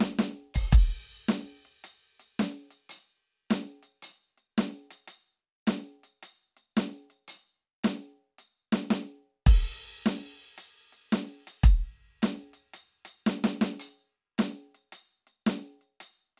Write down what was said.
(no speech)